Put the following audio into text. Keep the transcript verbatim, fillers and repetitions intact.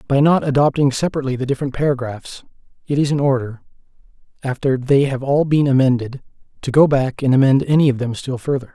by not adopting separately the different paragraphs. It is in order, after they have all been amended, to go back and amend any of them still further.